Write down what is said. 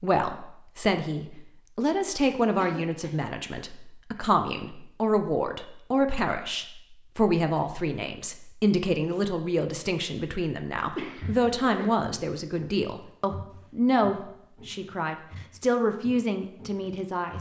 "Well," said he, "let us take one of our units of management, a commune, or a ward, or a parish for we have all three names, indicating the little real distinction between them now, though time was there was a good deal." "Oh, no," she cried, still refusing to meet his eyes.